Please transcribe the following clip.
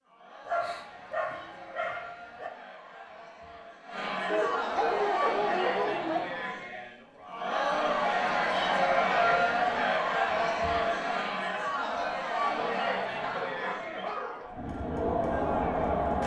(no speech)